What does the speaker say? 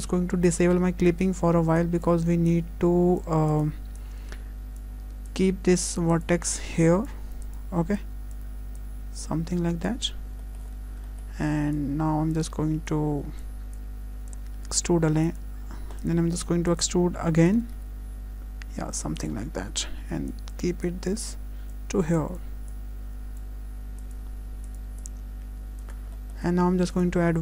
just going to disable my clipping for a while because we need to keep this vertex here. Okay, something like that. And now I'm just going to extrude then I'm just going to extrude again, yeah, something like that, and keep it this to here. And now I'm just going to add